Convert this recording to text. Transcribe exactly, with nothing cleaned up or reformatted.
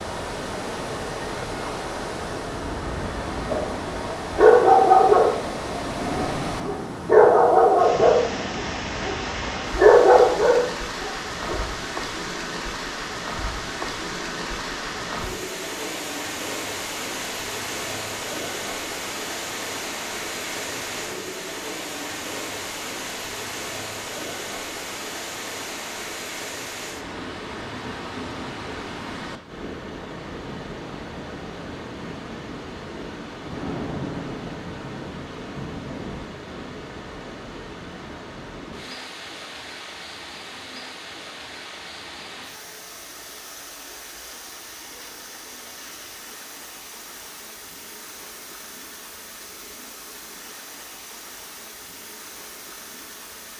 (no speech)